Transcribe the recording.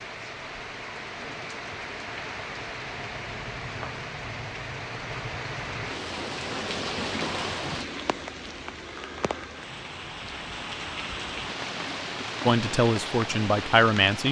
Going to tell his fortune by chiromancy.